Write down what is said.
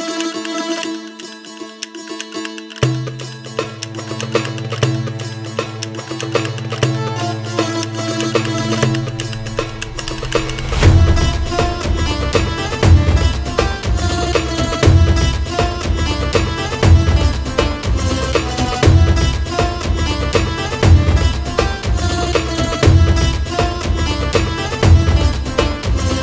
(no speech)